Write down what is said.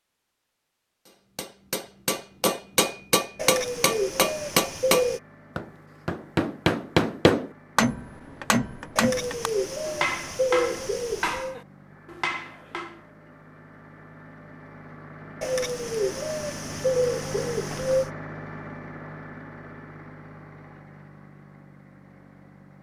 (no speech)